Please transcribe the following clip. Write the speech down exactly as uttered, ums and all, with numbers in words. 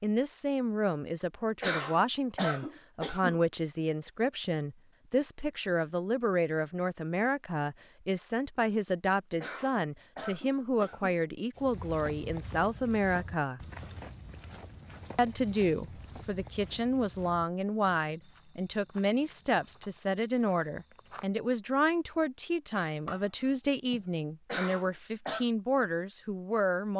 In this same room is a portrait of Washington, upon which is the inscription, "This picture of the liberator of North America is sent by his adopted son to him who acquired equal glory in South America." Had to do, for the kitchen was long and wide, and took many steps to set it in order, and it was drawing toward tea time of a Tuesday evening, and there were fifteen boarders who were,